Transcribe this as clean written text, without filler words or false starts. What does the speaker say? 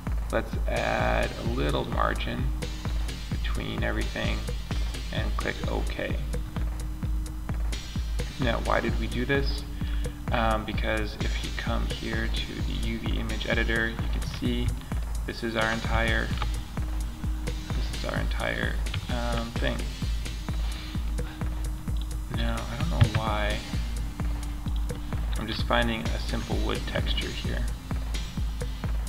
Let's add a little margin between everything and click OK. Now, why did we do this? Because if you come here to the UV image editor, you can see this is our entire thing. Now, I don't know why. I'm just finding a simple wood texture here.